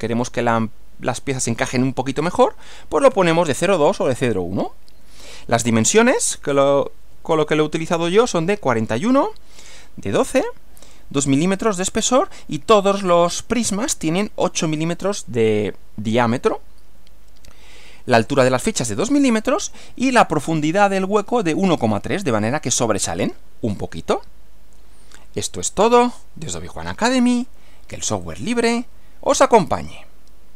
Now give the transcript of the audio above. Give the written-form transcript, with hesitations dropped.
queremos que las piezas encajen un poquito mejor, pues lo ponemos de 0,2 o de 0,1. Las dimensiones, con lo que lo he utilizado yo, son de 41, de 12, 2 milímetros de espesor, y todos los prismas tienen 8 milímetros de diámetro. La altura de las fichas de 2 milímetros y la profundidad del hueco de 1,3, de manera que sobresalen un poquito. Esto es todo desde Obi-Wan Academy. Que el software libre os acompañe.